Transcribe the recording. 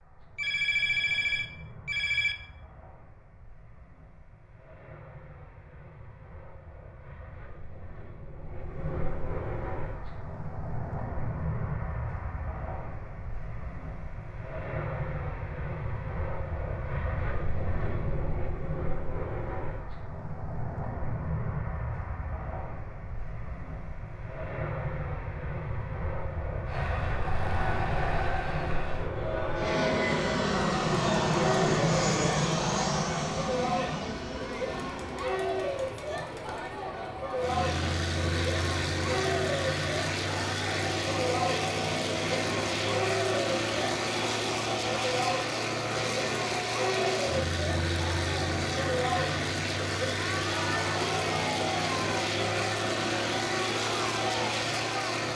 (no speech)